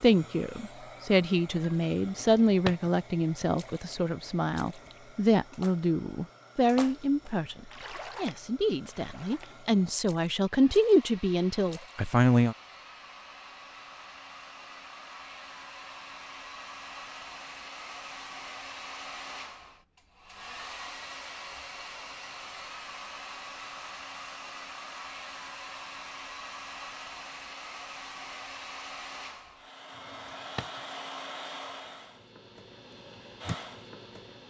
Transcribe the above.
'Thank you,' said he to the maid, suddenly recollecting himself with a sort of smile; 'that will do. Very impertinent.' 'Yes, indeed, Stanley; and so I shall continue to be until I finally